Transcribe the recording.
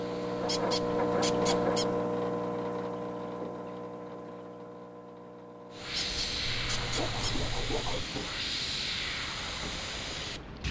(no speech)